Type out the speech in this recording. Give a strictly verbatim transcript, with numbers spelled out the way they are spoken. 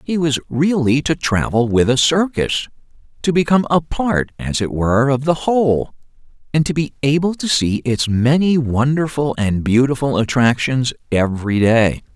He was really to travel with a circus, to become a part, as it were, of the whole, and to be able to see its many wonderful and beautiful attractions every day.